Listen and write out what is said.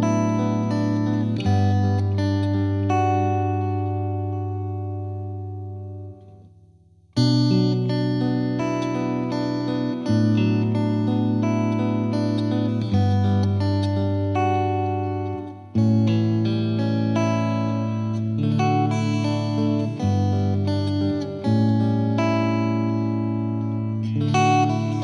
(no speech)